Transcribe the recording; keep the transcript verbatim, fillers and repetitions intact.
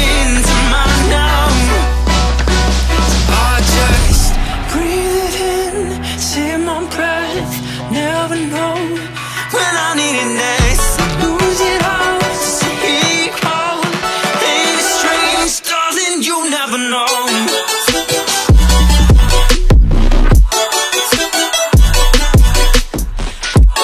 into my now. I just breathe it in, save my breath, never know when I need it next. Lose it all, just to hear you call. Ain't it strange, darling, you never know.